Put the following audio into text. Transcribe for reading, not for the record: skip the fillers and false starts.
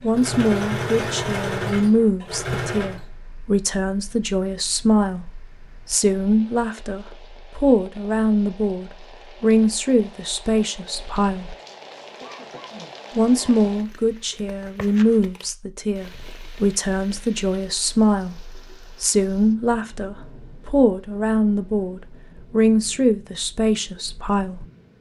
Once more good cheer removes the tear, returns the joyous smile. Soon laughter, poured around the board, rings through the spacious pile. Once more good cheer removes the tear, returns the joyous smile. Soon laughter, poured around the board, rings through the spacious pile.